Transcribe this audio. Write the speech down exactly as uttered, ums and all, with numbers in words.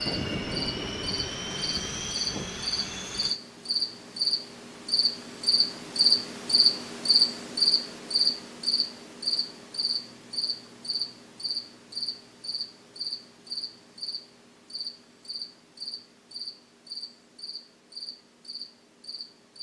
(no speech)